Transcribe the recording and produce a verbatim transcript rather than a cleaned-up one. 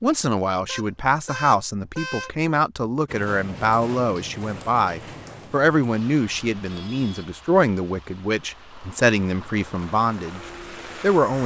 Once in a while she would pass the house, and the people came out to look at her and bow low as she went by, for everyone knew she had been the means of destroying the wicked witch and setting them free from bondage. There were only